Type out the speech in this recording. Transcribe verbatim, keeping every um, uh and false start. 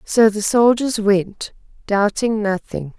So the soldiers went, doubting nothing.